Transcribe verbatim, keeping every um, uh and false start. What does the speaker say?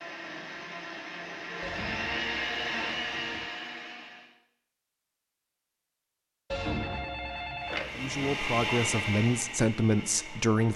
Usual progress of men's sentiments during